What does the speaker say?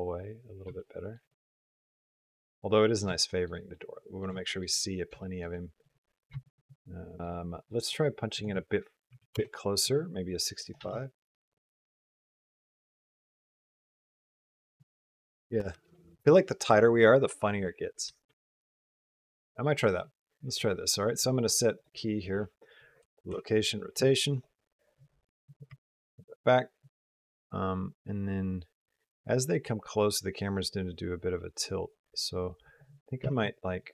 away a little bit better. Although it is nice favoring the door. We want to make sure we see plenty of him. Let's try punching it a bit closer, maybe a 65. Yeah, I feel like the tighter we are, the funnier it gets. I might try that. Let's try this. All right, so I'm going to set key here. Location, rotation. Back. And then as they come close, the cameras tend to do a bit of a tilt. So I think I might like